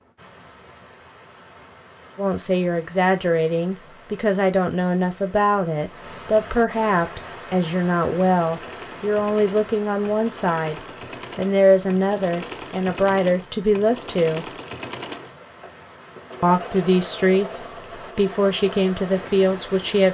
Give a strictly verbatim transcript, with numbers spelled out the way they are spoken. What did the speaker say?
Won't say you're exaggerating, because I don't know enough about it, but perhaps, as you're not well, you're only looking on one side, and there is another and a brighter to be looked to. Walk through these streets before she came to the fields which she had